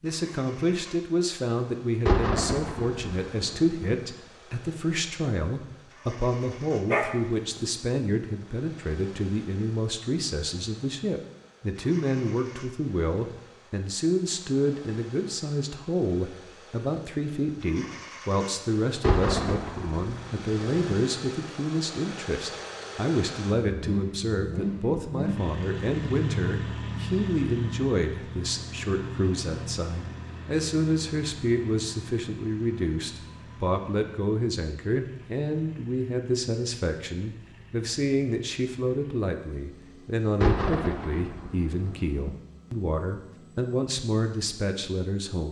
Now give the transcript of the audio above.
This accomplished, it was found that we had been so fortunate as to hit, at the first trial, upon the hole through which the Spaniard had penetrated to the innermost recesses of the ship. The two men worked with a will, and soon stood in a good-sized hole, about 3 feet deep, whilst the rest of us looked on at their labors with the keenest interest. I was delighted to observe that both my father and Winter keenly enjoyed this short cruise outside. As soon as her speed was sufficiently reduced, Bob let go his anchor, and we had the satisfaction of seeing that she floated lightly and on a perfectly even keel. Water, and once more dispatched letters home.